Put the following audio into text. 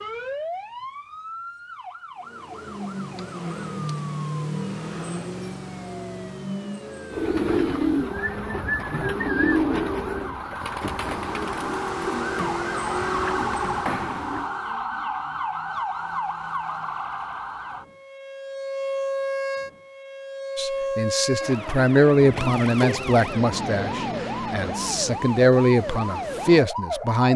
Insisted primarily upon an immense black mustache and secondarily upon a fierceness behind